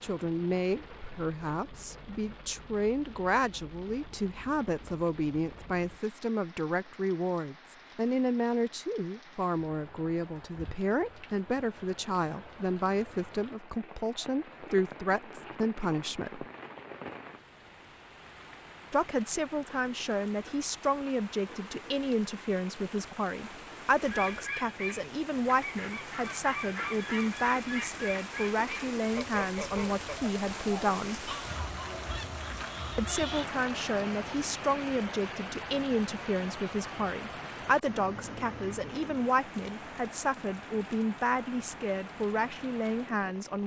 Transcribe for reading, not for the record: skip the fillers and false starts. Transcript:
Children may, perhaps, be trained gradually to habits of obedience by a system of direct rewards, and in a manner, too, far more agreeable to the parent and better for the child than by a system of compulsion through threats and punishment. Doc had several times shown that he strongly objected to any interference with his quarry. Other dogs, Kaffirs, and even white men had suffered or been badly scared for rashly laying hands on what he had pulled down. Had several times shown that he strongly objected to any interference with his quarry. Other dogs, Kaffirs, and even white men had suffered or been badly scared for rashly laying hands on